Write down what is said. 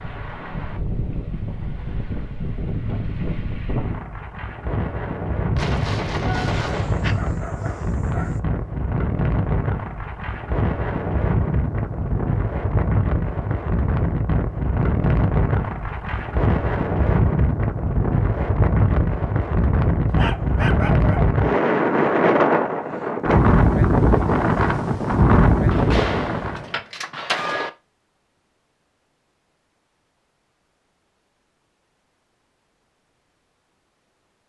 (no speech)